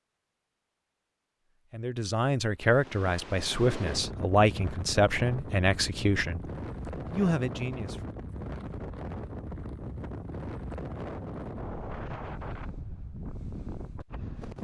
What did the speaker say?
And their designs are characterized by swiftness, alike in conception and execution. You have a genius.